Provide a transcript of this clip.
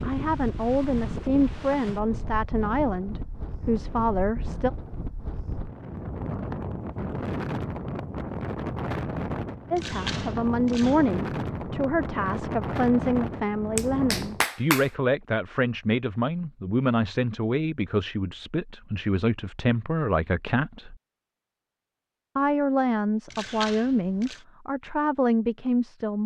I have an old and esteemed friend on Staten Island, whose father still his house of a Monday morning to her task of cleansing the family linen. Do you recollect that French maid of mine, the woman I sent away because she would spit when she was out of temper like a cat? Higher lands of Wyoming, our traveling became still